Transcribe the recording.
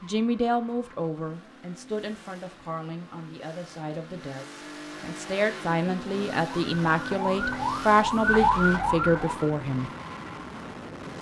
Jimmie Dale moved over and stood in front of Carling on the other side of the desk and stared silently at the immaculate, fashionably groomed figure before him.